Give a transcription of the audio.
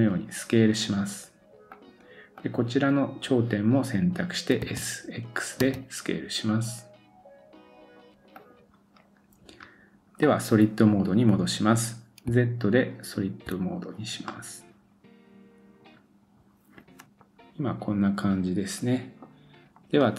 のようにスケールします。でこちらの頂点も選択して SX でスケールします。ではソリッドモードに戻します。Z でソリッドモードにします。今こんな感じですね。では